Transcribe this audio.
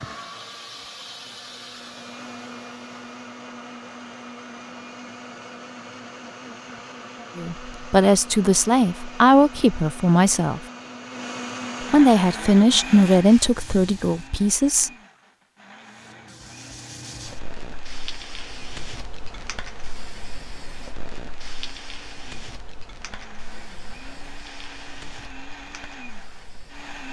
But as to the slave, I will keep her for myself." When they had finished, Noureddin took 30 gold pieces